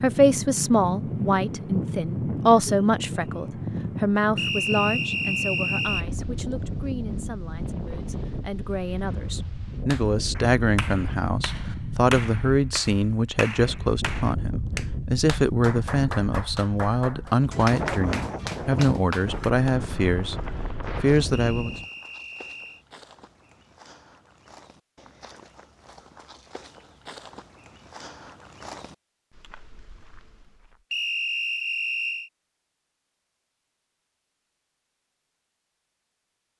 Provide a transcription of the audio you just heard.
Her face was small, white and thin, also much freckled. Her mouth was large, and so were her eyes, which looked green in some lights and moods, and gray in others. Nicholas, staggering from the house, thought of the hurried scene which had just closed upon him, as if it were the phantom of some wild, unquiet dream. I have no orders, but I have fears. Fears that I will...